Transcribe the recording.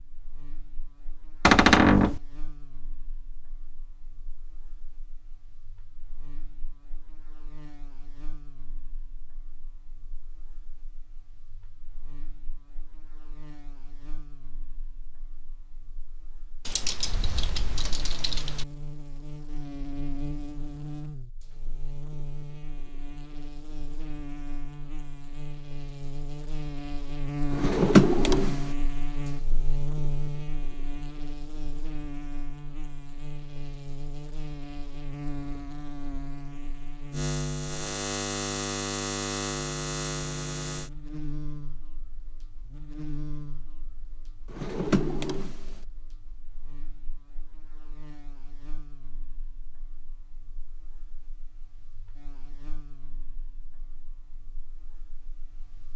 (no speech)